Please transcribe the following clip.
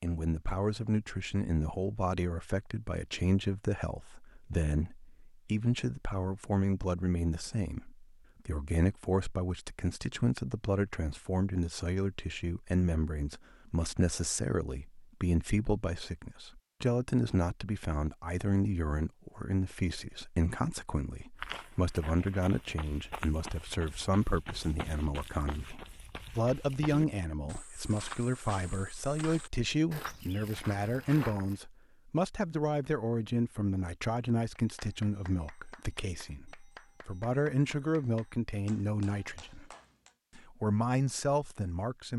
and when the powers of nutrition in the whole body are affected by a change of the health, then, even should the power of forming blood remain the same, the organic force by which the constituents of the blood are transformed into cellular tissue and membranes must necessarily be enfeebled by sickness. Gelatin is not to be found either in the urine or in the feces, and consequently must have undergone a change and must have served some purpose in the animal economy. Blood of the young animal, its muscular fiber, cellular tissue, nervous matter, and bones must have derived their origin from the nitrogenized constituent of milk, the casein. For butter and sugar of milk contain no nitrogen. Were mine self, then marks and